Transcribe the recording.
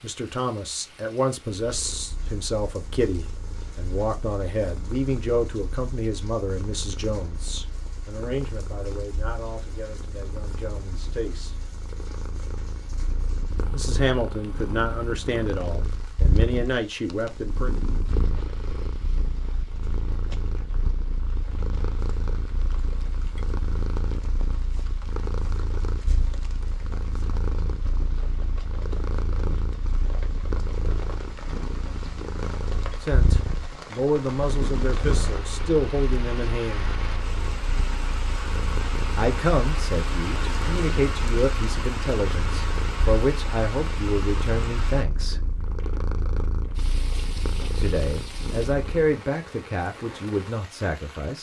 Mr. Thomas at once possessed himself of Kitty and walked on ahead, leaving Joe to accompany his mother and Mrs. Jones. An arrangement, by the way, not altogether to that young gentleman's taste. Mrs. Hamilton could not understand it all, and many a night she wept and prayed. Lowered the muzzles of their pistols, still holding them in hand. "I come," said he, "to communicate to you a piece of intelligence, for which I hope you will return me thanks. Today, as I carried back the calf which you would not sacrifice,